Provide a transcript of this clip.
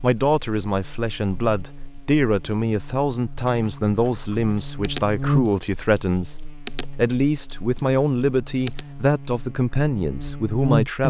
My daughter is my flesh and blood, dearer to me 1,000 times than those limbs which thy cruelty threatens. At least, with my own liberty, that of the companions with whom I travel